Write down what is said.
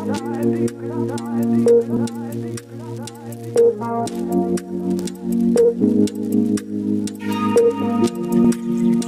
(no speech)